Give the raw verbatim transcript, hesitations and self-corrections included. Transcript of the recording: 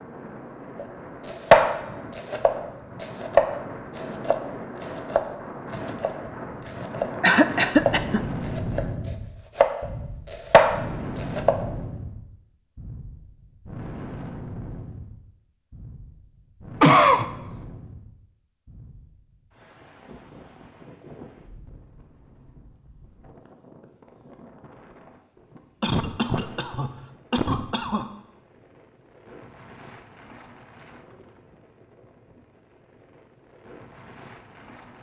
(no speech)